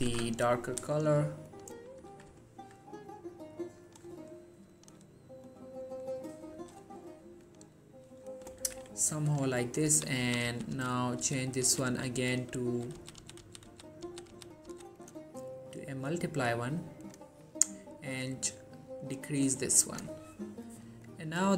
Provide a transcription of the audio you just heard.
the darker color. Somehow like this, and now change this one again to a multiply one and decrease this one. And now